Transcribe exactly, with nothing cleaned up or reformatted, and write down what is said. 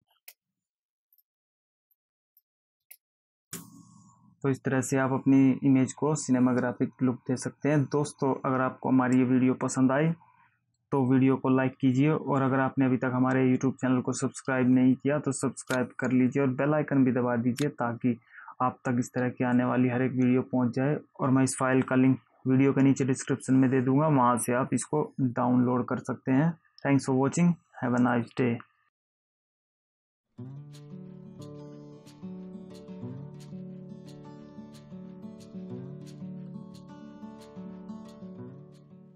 तो इस तरह से आप अपनी इमेज को सिनेमाग्राफिक लुक दे सकते हैं। दोस्तों, अगर आपको हमारी ये वीडियो पसंद आई तो वीडियो को लाइक कीजिए, और अगर आपने अभी तक हमारे यूट्यूब चैनल को सब्सक्राइब नहीं किया तो सब्सक्राइब कर लीजिए और बेल आइकन भी दबा दीजिए ताकि आप तक इस तरह की आने वाली हर एक वीडियो पहुंच जाए। और मैं इस फाइल का लिंक वीडियो के नीचे डिस्क्रिप्शन में दे दूंगा, वहां से आप इसको डाउनलोड कर सकते हैं। Thanks for watching, have a nice day.